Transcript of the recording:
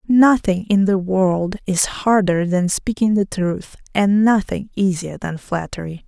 Nothing in the world is harder than speaking the truth, and nothing easier than flattery.